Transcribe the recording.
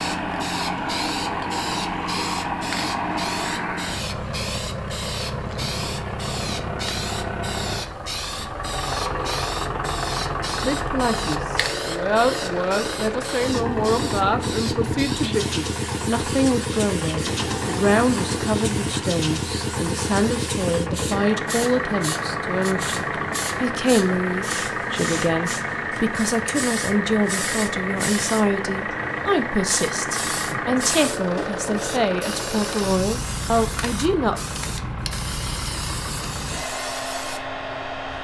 Click like this. Well, let us say no more of that and proceed to business. Nothing would grow there. The ground was covered with stones, and the sandy soil defied all attempts to enrich it. I came, Louise, she began, because I could not endure the thought of your anxiety. I persist. Antefo, as they say at Port Royal. Oh, I do not.